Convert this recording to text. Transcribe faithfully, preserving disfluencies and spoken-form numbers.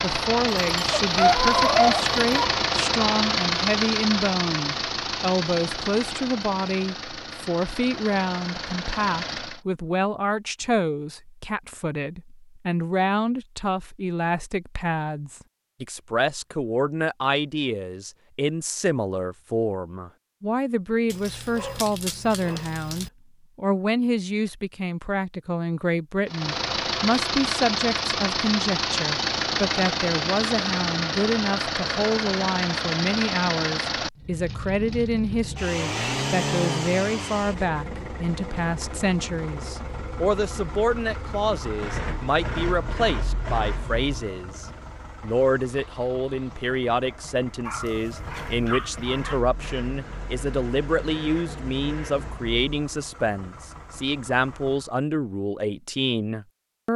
The forelegs should be perfectly straight, strong, and heavy in bone. Elbows close to the body, forefeet round, compact, with well-arched toes, cat-footed, and round, tough, elastic pads. Express coordinate ideas in similar form. Why the breed was first called the Southern Hound, or when his use became practical in Great Britain, must be subjects of conjecture, but that there was a hound good enough to hold a line for many hours is accredited in history that goes very far back into past centuries. Or the subordinate clauses might be replaced by phrases. Nor does it hold in periodic sentences in which the interruption is a deliberately used means of creating suspense. See examples under Rule eighteen.